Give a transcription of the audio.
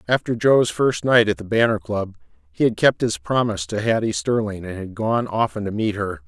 After Joe's first night at the Banner Club, he had kept his promise to Hattie Sterling and had gone often to meet her.